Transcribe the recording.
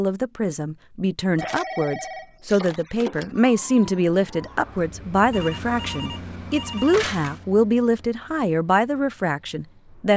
of the prism be turned upwards so that the paper may seem to be lifted upwards by the refraction, its blue half will be lifted higher by the refraction than